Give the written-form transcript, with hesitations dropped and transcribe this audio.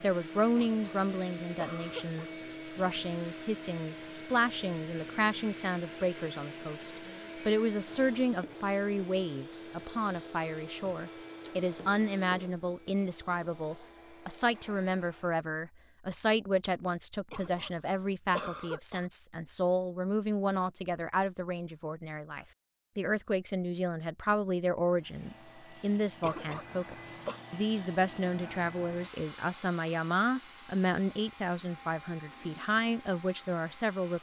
There were groanings, rumblings, and detonations, rushings, hissings, splashings, and the crashing sound of breakers on the coast. But it was the surging of fiery waves upon a fiery shore. It is unimaginable, indescribable, a sight to remember forever, a sight which at once took possession of every faculty of sense and soul, removing one altogether out of the range of ordinary life. The earthquakes in New Zealand had probably their origin in this volcanic focus. These, the best known to travelers, is Asamayama, a mountain 8,500 feet high, of which there are several